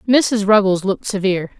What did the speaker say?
Mrs. Ruggles looked severe.